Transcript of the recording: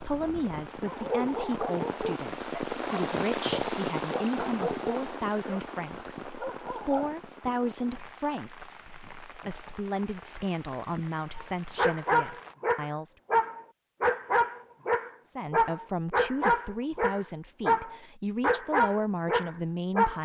Tholomyès was the antique old student. He was rich, he had an income of 4,000 francs. 4,000 francs! A splendid scandal on Mount Sainte Geneviève, miles of from 2,000 to 3,000 feet, you reach the lower margin of the main